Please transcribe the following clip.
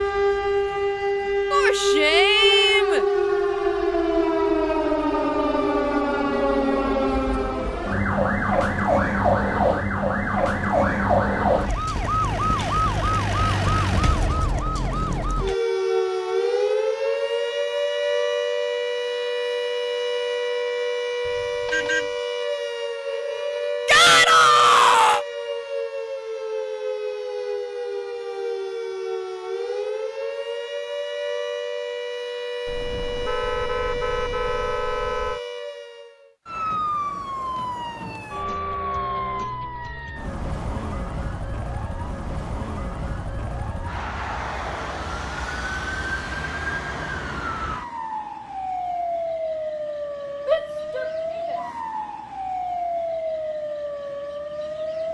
For shame!